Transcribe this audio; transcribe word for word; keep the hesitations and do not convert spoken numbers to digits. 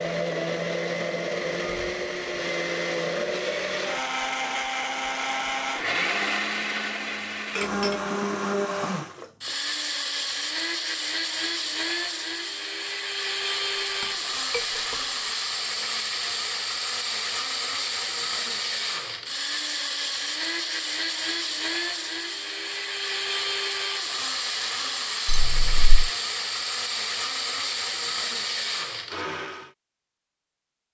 (no speech)